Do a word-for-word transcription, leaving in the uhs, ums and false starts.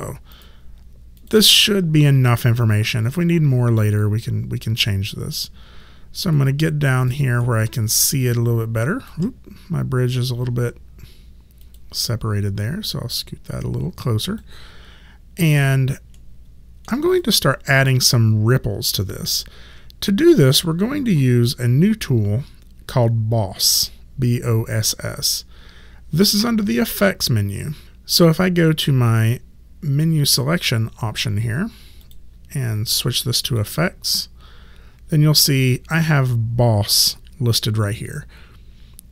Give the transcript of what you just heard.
So this should be enough information. If we need more later, we can we can change this. So I'm going to get down here where I can see it a little bit better. Oop, my bridge is a little bit separated there, so I'll scoot that a little closer. And I'm going to start adding some ripples to this. To do this, we're going to use a new tool called Boss, B O S S. This is under the Effects menu. So if I go to my menu selection option here and switch this to Effects, then you'll see I have Boss listed right here.